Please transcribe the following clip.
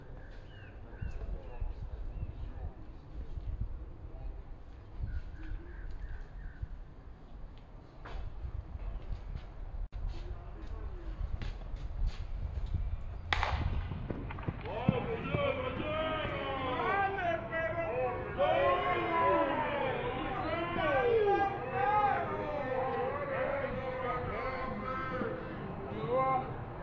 (no speech)